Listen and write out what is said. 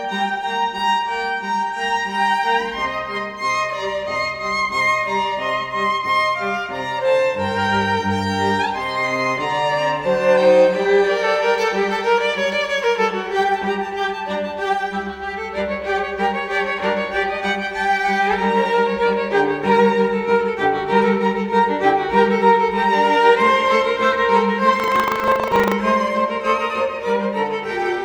(no speech)